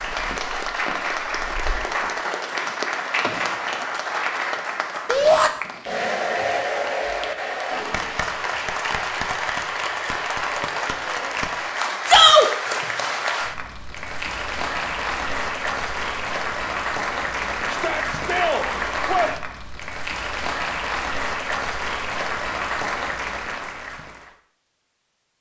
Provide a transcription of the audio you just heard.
(no speech)